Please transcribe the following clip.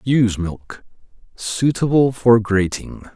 Use milk suitable for grating.